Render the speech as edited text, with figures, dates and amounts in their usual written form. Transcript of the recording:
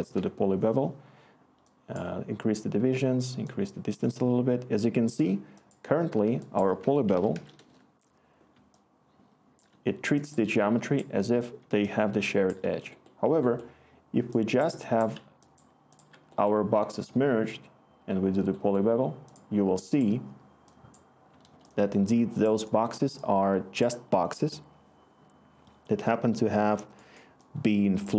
Let's do the poly bevel. Increase the divisions, increase the distance a little bit. As you can see, currently our poly bevel, it treats the geometry as if they have the shared edge. However, if we just have our boxes merged and we do the poly bevel, you will see that indeed those boxes are just boxes that happen to have been fluid.